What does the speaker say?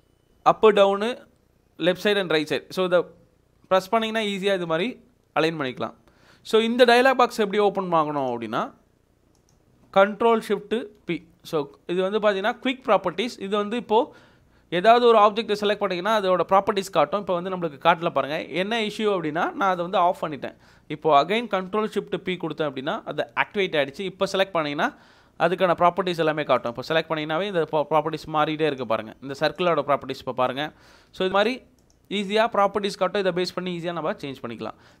Appu town left side and right side. So இதை press பண்ணிங்கன்னா ஈஸியாக இது மாதிரி அலைன் பண்ணிக்கலாம். ஸோ இந்த டயலாக் பாக்ஸ் எப்படி ஓப்பன் ஆகணும் அப்படின்னா Ctrl+Shift+P. ஸோ இது வந்து பார்த்தீங்கன்னா குவிக் ப்ராப்பர்ட்டிஸ். இது வந்து இப்போது ஏதாவது ஒரு ஆப்ஜெக்ட்டை செலக்ட் பண்ணிங்கன்னா அதோட ப்ராப்பர்ட்டிஸ் காட்டும். இப்போ வந்து நம்மளுக்கு காட்டல பாருங்கள். என்ன இஷ்யூ அப்படின்னா நான் அதை வந்து ஆஃப் பண்ணிட்டேன். இப்போது அகைன் Ctrl+Shift+P கொடுத்தேன் அப்படின்னா அது ஆக்டிவேட் ஆகிடுச்சு. இப்போ செலக்ட் பண்ணிங்கன்னா அதுக்கான ப்ராப்பர்ட்டிஸ் எல்லாமே காட்டும். இப்போ செலக்ட் பண்ணிங்கனாவே இந்த ப்ராப்பர்ட்டிஸ் மாறிட்டே இருக்குது பாருங்கள். இந்த சர்க்கிளோட ப்ராப்பர்ட்டிஸ் இப்போ பாருங்கள். ஸோ இது மாதிரி ஈஸியாக ப்ராப்பர்ட்டிஸ் காட்டும். இதை பேஸ் பண்ணி ஈஸியாக நம்ம சேஞ்ச் பண்ணிக்கலாம்.